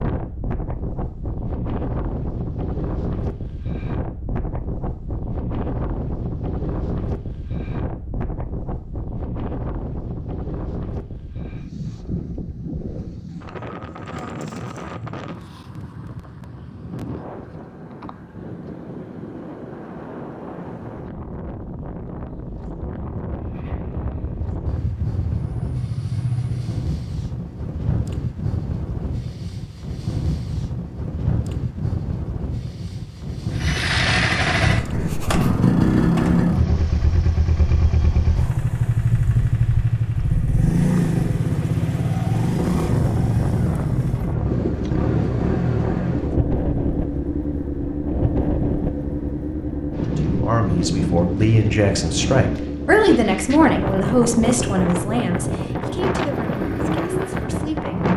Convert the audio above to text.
Before Lee and Jackson strike. Early the next morning, when the host missed one of his lambs, he came to the room where his guests were sleeping.